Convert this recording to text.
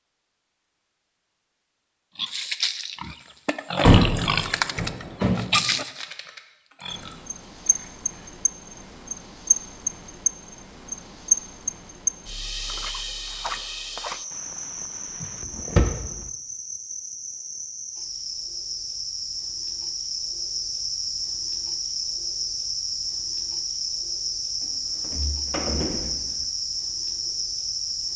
(no speech)